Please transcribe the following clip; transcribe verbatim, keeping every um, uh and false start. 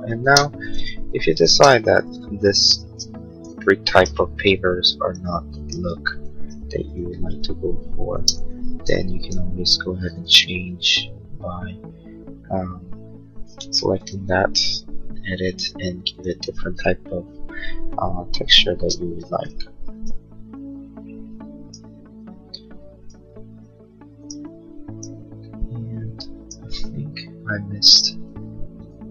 And now, if you decide that this type of papers are not the look that you would like to go for, then you can always go ahead and change by um, selecting that, edit, and give it different type of uh, texture that you would like. And I think I missed